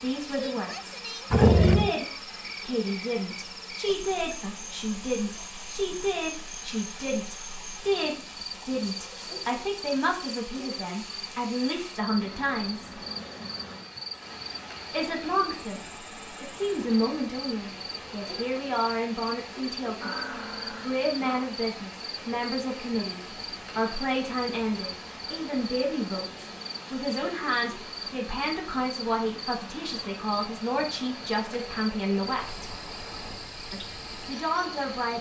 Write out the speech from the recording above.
These were the words. Katie did. Katie didn't. She did. She didn't. She did. She didn't. Did. Didn't. I think they must have repeated them at least 100 times. Is it long, sir? It seems a moment only. Yet here we are in bonnets and tailcoats, grave men of business, members of committees. Our playtime ended. Even Davy votes. With his own hand, he had penned accounts of what he facetiously called his Lord Chief Justice campaign in the West. He donned a bright